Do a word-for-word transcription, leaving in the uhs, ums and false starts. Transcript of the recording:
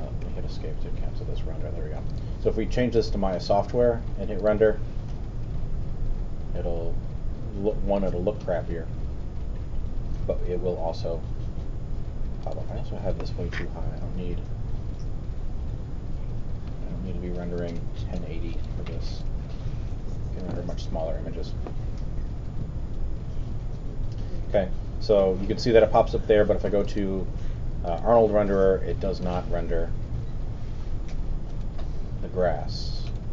hit escape to cancel this render. There we go. So if we change this to Maya Software and hit render, it'll look, one, it'll look crappier, but it will also pop up. I also have this way too high. I don't need I don't need to be rendering ten eighty for this. I can render much smaller images. Okay, so you can see that it pops up there, but if I go to uh, Arnold Renderer, it does not render the grass.